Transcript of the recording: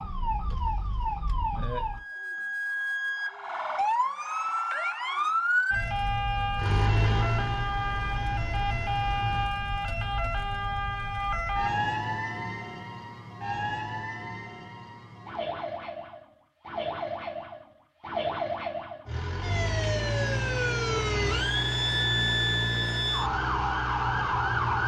(no speech)